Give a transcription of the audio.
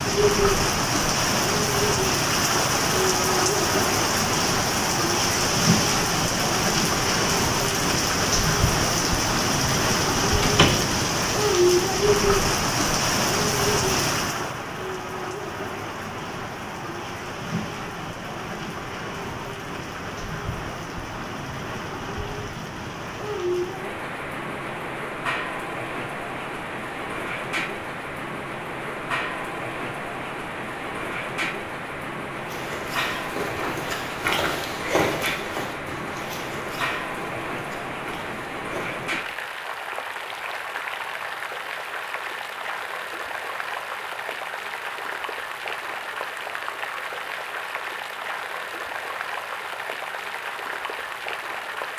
(no speech)